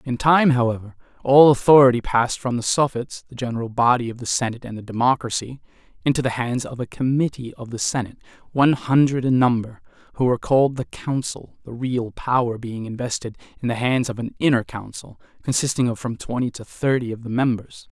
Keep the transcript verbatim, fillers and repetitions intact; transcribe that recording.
In time, however, all authority passed from the Soffits, the general body of the Senate and the democracy, into the hands of a committee of the Senate, one hundred in number, who were called the Council, the real power being invested in the hands of an inner council, consisting of from twenty to thirty of the members.